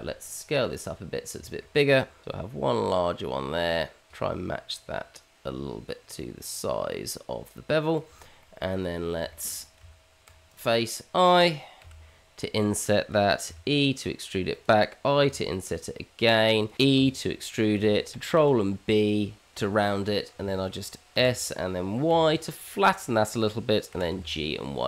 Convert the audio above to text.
Let's scale this up a bit so it's a bit bigger. So I have one larger one there. Try and match that a little bit to the size of the bevel. And then let's face I to inset that, E to extrude it back, I to inset it again, E to extrude it, Control and B to round it, and then I just S and then Y to flatten that a little bit, and then G and Y